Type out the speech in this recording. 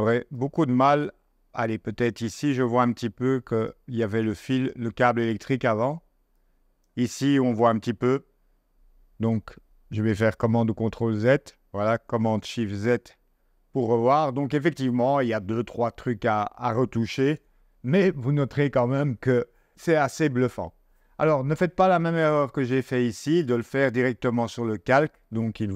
J'aurais beaucoup de mal. Allez, peut-être ici, je vois un petit peu qu'il y avait le câble électrique avant. Ici, on voit un petit peu. Donc, je vais faire commande ou CTRL Z. Voilà, commande SHIFT Z pour revoir. Donc, effectivement, il y a 2-3 trucs à retoucher. Mais vous noterez quand même que c'est assez bluffant. Alors, ne faites pas la même erreur que j'ai fait ici, de le faire directement sur le calque. Donc, il